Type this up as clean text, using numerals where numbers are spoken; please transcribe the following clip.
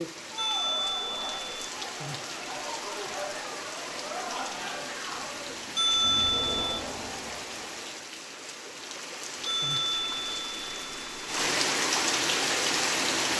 (no speech)